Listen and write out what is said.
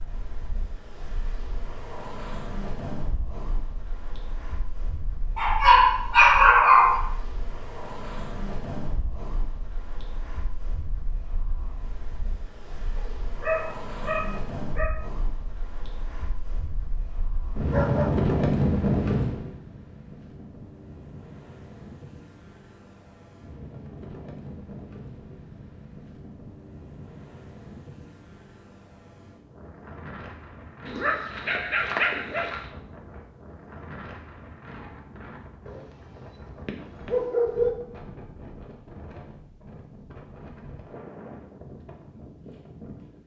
(no speech)